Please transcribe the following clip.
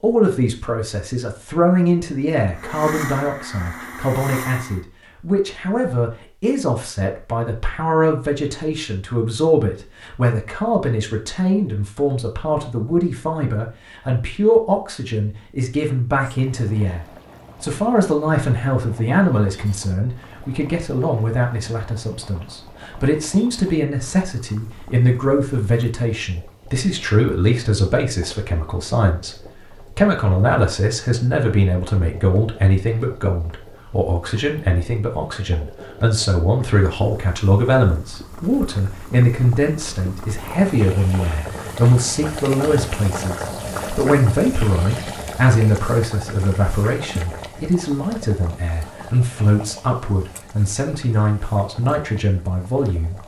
All of these processes are throwing into the air carbon dioxide, carbonic acid, which, however, is offset by the power of vegetation to absorb it, where the carbon is retained and forms a part of the woody fibre, and pure oxygen is given back into the air. So far as the life and health of the animal is concerned, we could get along without this latter substance. But it seems to be a necessity in the growth of vegetation. This is true at least as a basis for chemical science. Chemical analysis has never been able to make gold anything but gold, or oxygen anything but oxygen, and so on through the whole catalogue of elements. Water in the condensed state is heavier than the air and will sink the lowest places, but when vaporized, as in the process of evaporation, it is lighter than air and floats upward, and 79 parts nitrogen by volume